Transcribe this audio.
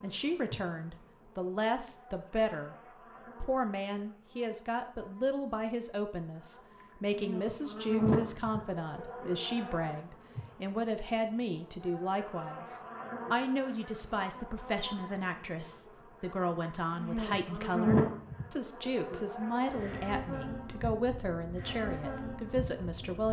And she returned, "The less the better. Poor man, he has got but little by his openness, making Mrs. Jewkes his confidant, as she bragged, and would have had me to do likewise." "I know you despise the profession of an actress," the girl went on with heightened color. "Mrs. Jewkes is mightily at me to go with her in the chariot to visit Mr. Williams.